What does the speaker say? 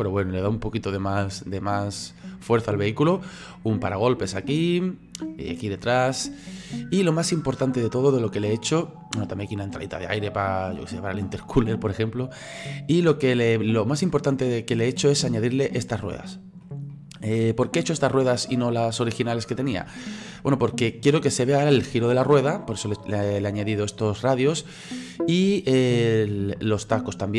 pero bueno, le da un poquito de más fuerza al vehículo. Un paragolpes aquí y aquí detrás. Y lo más importante de todo, de lo que le he hecho, bueno, también aquí una entradita de aire para, yo que sé, para el intercooler, por ejemplo. Y lo más importante que le he hecho es añadirle estas ruedas. ¿Por qué he hecho estas ruedas y no las originales que tenía? Bueno, porque quiero que se vea el giro de la rueda, por eso le he añadido estos radios y los tacos también.